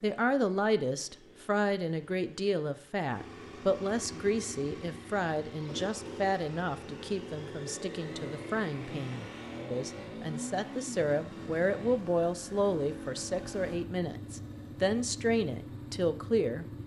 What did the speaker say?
They are the lightest, fried in a great deal of fat, but less greasy if fried in just fat enough to keep them from sticking to the frying pan. And set the syrup where it will boil slowly for 6 or 8 minutes. Then strain it till clear